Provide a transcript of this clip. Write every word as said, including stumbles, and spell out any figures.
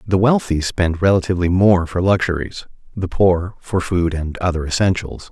The wealthy spend relatively more for luxuries, the poor for food and other essentials.